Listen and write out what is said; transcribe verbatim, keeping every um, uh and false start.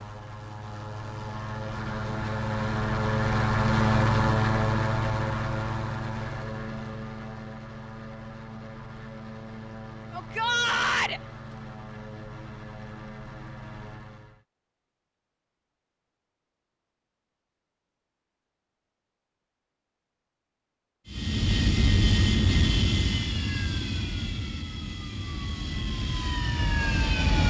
(no speech)